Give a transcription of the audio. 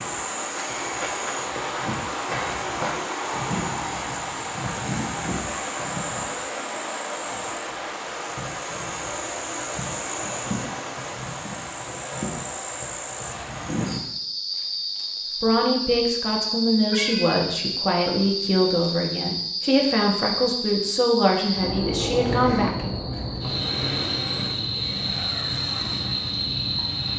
Ronnie Pig's got on the nose she was, she quietly keeled over again. She had found Freckles' boots so large and heavy that she had gone back